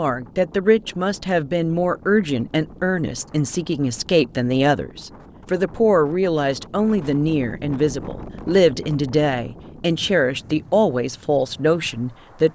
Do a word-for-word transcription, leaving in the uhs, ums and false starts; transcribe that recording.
remarked that the rich must have been more urgent and earnest in seeking escape than the others, for the poor realized only the near and visible, lived in today, and cherished the always false notion that